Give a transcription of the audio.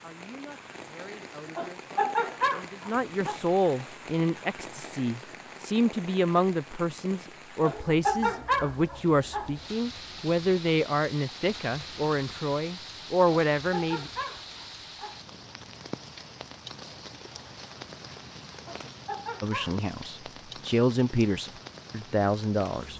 Are you not carried out of yourself? And does not your soul, in an ecstasy, seem to be among the persons or places of which you are speaking, whether they are in Ithaca, or in Troy, or whatever may be? Publishing house, Childs and Peterson, $1,000.